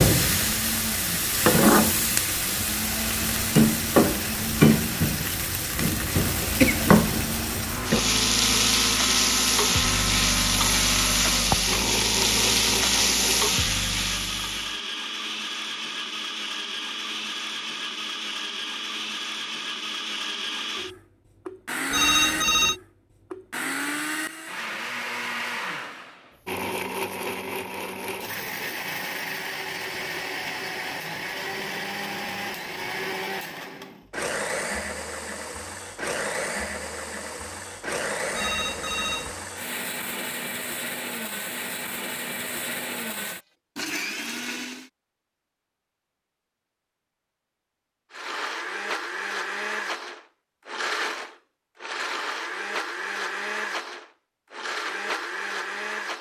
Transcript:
(no speech)